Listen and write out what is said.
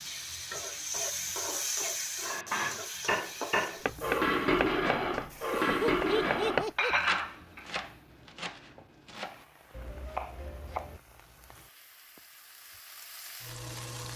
(no speech)